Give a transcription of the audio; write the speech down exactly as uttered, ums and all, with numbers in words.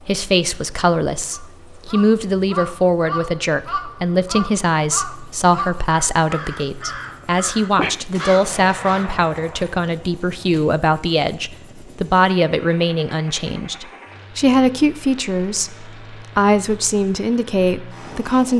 His face was colorless. He moved the lever forward with a jerk, and lifting his eyes, saw her pass out of the gate. As he watched, the dull saffron powder took on a deeper hue about the edge, the body of it remaining unchanged. She had acute features, eyes which seemed to indicate the concentration